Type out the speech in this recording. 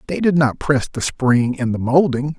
They did not press the spring in the molding.